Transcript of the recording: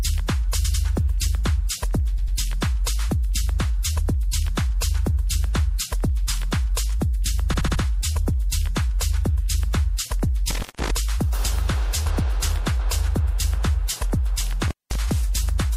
(no speech)